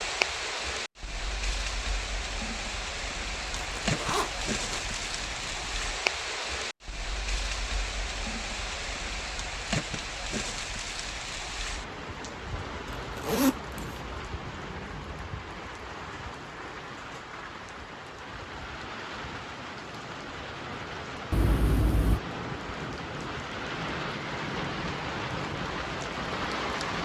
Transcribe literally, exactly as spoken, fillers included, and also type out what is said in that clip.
(no speech)